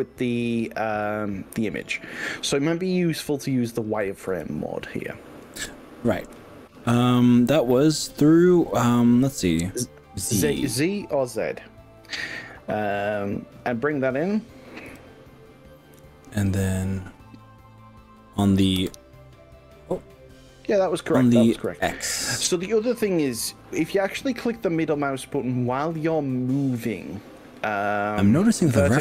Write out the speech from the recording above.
with the image. So it might be useful to use the wireframe mod here. Right. That was through let's see, Z or Z. And bring that in. And then on the yeah, that was correct. On the X. So the other thing is, if you actually click the middle mouse button while you're moving, I'm noticing the